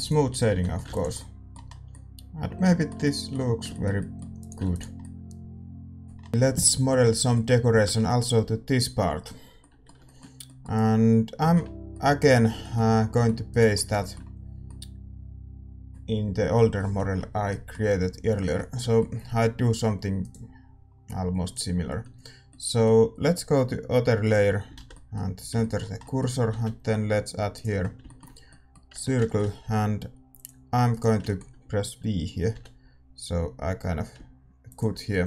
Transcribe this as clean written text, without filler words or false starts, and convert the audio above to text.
smooth shading, of course. And maybe this looks very good. Let's model some decoration also to this part. And I'm again going to paste that in the older model I created earlier. So I do something almost similar. So let's go to other layer and center the cursor, and then let's add here circle, and I'm going to press V here. So I kind of cut here